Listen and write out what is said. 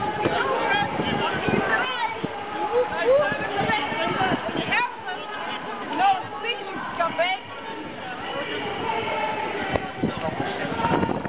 (no speech)